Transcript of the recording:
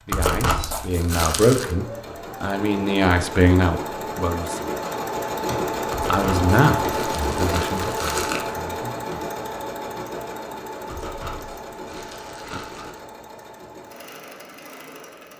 The ice being now broken, I mean the ice being now, well, you see, I was now in a position.